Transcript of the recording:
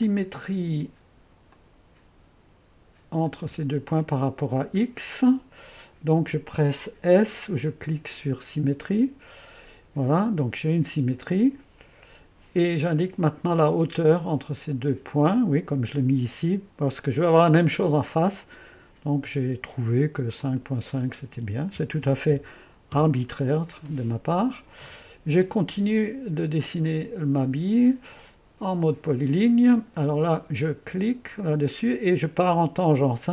symétrie entre ces deux points par rapport à X. Donc je presse S, ou je clique sur symétrie. Voilà, donc j'ai une symétrie. Et j'indique maintenant la hauteur entre ces deux points, oui, comme je l'ai mis ici, parce que je vais avoir la même chose en face. Donc j'ai trouvé que 5.5 c'était bien, c'est tout à fait arbitraire de ma part. Je continue de dessiner ma bille en mode polyligne. Alors là, je clique là-dessus et je pars en tangence.